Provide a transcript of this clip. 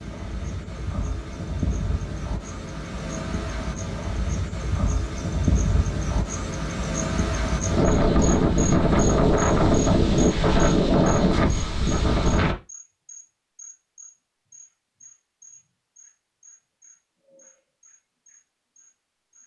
(no speech)